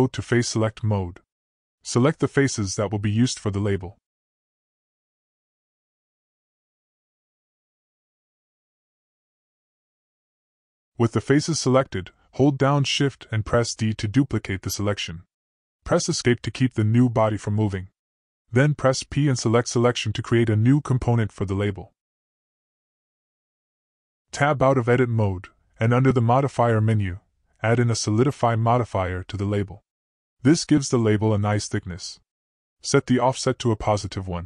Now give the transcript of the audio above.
Go to Face Select mode. Select the faces that will be used for the label. With the faces selected, hold down Shift and press D to duplicate the selection. Press Escape to keep the new body from moving. Then press P and select Selection to create a new component for the label. Tab out of Edit mode, and under the Modifier menu, add in a Solidify modifier to the label. This gives the label a nice thickness. Set the offset to a +1.